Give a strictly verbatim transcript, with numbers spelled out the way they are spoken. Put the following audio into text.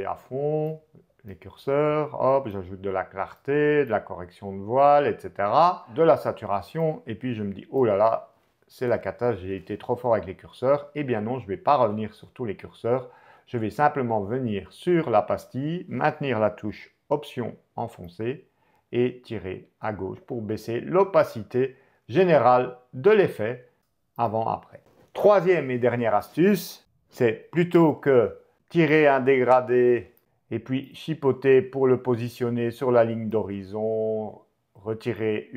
à fond, les curseurs, hop, j'ajoute de la clarté, de la correction de voile, et cetera. De la saturation, et puis je me dis, oh là là, c'est la cata, j'ai été trop fort avec les curseurs. Eh bien non, je ne vais pas revenir sur tous les curseurs. Je vais simplement venir sur la pastille, maintenir la touche Option enfoncée et tirer à gauche pour baisser l'opacité générale de l'effet avant-après. Troisième et dernière astuce, c'est plutôt que tirer un dégradé et puis chipoter pour le positionner sur la ligne d'horizon, retirer